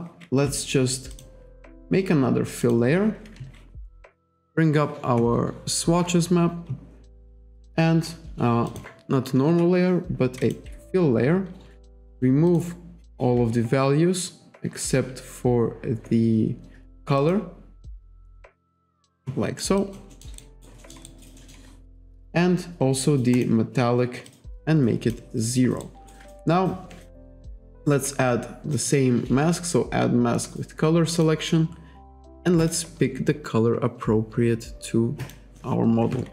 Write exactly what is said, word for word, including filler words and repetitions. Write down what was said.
let's just make another fill layer, bring up our swatches map, and uh, not a normal layer, but a fill layer. Remove all of the values except for the color, like so. And also the metallic, and make it zero. Now let's add the same mask, so add mask with color selection, and let's pick the color appropriate to our model.